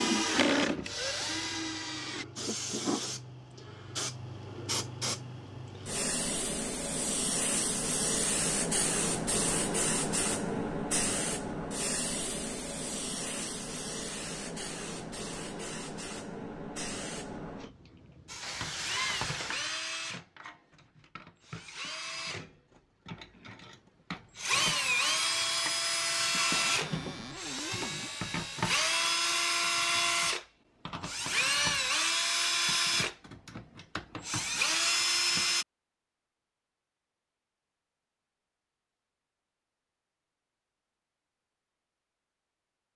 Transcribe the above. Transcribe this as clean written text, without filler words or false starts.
(no speech)